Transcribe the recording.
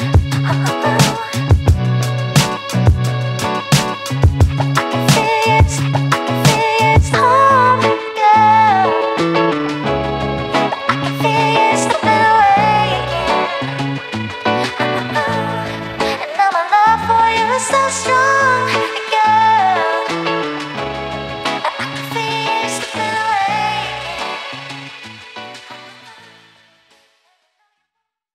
(no speech)